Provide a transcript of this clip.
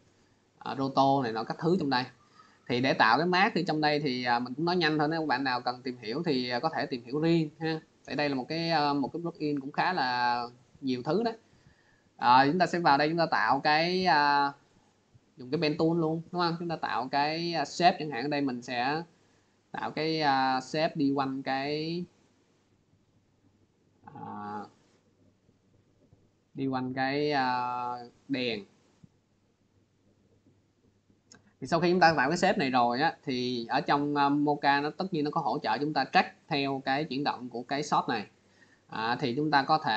roto này nọ các thứ trong đây. Thì để tạo cái mát thì trong đây thì mình cũng nói nhanh thôi, nếu bạn nào cần tìm hiểu thì có thể tìm hiểu riêng ha. Tại đây là một cái plugin cũng khá là nhiều thứ đấy. Chúng ta sẽ vào đây, chúng ta tạo cái dùng cái pen tool luôn, đúng không? Chúng ta tạo cái shape chẳng hạn. Ở đây mình sẽ tạo cái shape đi quanh cái đèn. Thì sau khi chúng ta tạo cái shape này rồi á, thì ở trong Mocha nó tất nhiên nó có hỗ trợ chúng ta track theo cái chuyển động của cái shot này. Thì chúng ta có thể